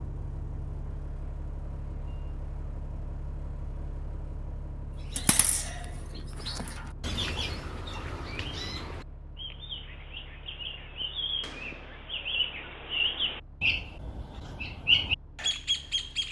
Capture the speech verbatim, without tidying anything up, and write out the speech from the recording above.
(no speech)